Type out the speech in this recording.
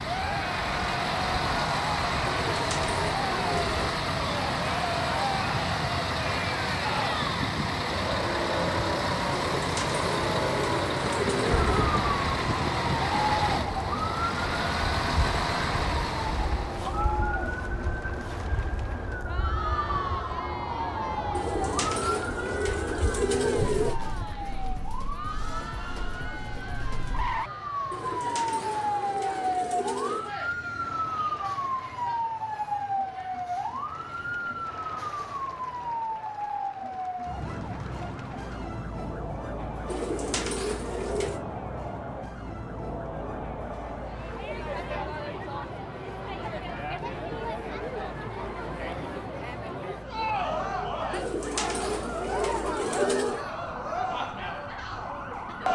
(no speech)